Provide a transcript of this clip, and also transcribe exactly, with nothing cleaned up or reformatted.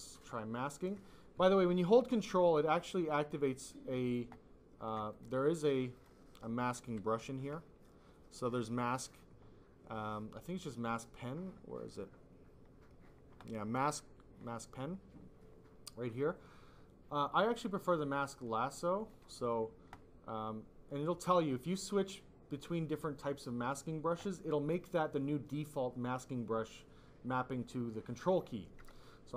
Let's try masking. By the way, when you hold control, it actually activates a, uh, there is a, a masking brush in here. So there's mask, um, I think it's just mask pen. Where is it? Yeah, mask, mask pen right here. Uh, I actually prefer the mask lasso. So, um, and it'll tell you if you switch between different types of masking brushes, it'll make that the new default masking brush mapping to the control key.